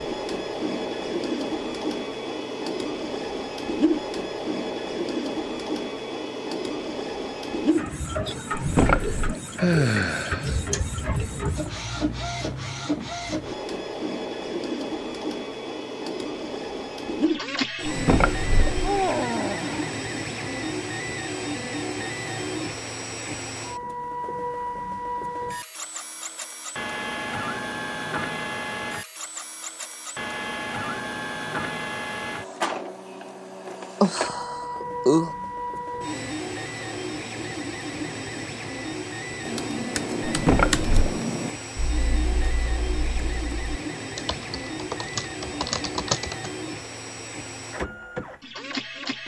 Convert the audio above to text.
(no speech)